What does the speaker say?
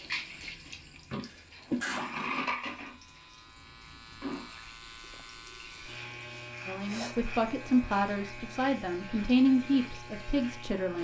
With buckets and platters beside them containing heaps of pigs' chitterlings.